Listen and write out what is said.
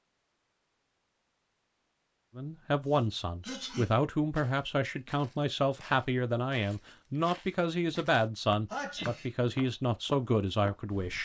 have one son, without whom perhaps I should count myself happier than I am, not because he is a bad son, but because he is not so good as I could wish.